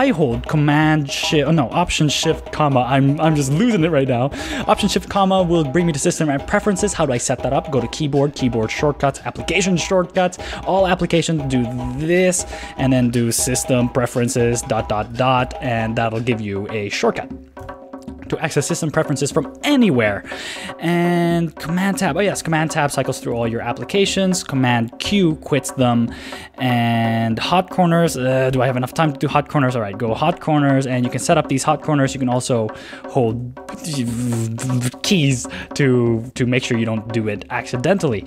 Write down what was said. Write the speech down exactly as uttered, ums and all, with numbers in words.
I hold Command Shift, oh no, Option Shift, comma, I'm, I'm just losing it right now. Option Shift, comma will bring me to System and Preferences. How do I set that up? Go to Keyboard, Keyboard Shortcuts, Application Shortcuts, all applications do this, and then do System Preferences, dot, dot, dot, and that'll give you a shortcut to access system preferences from anywhere. And Command Tab, oh yes, Command Tab cycles through all your applications. Command Q quits them. And hot corners, uh, do I have enough time to do hot corners? All right, go hot corners, and you can set up these hot corners. You can also hold keys to, to make sure you don't do it accidentally.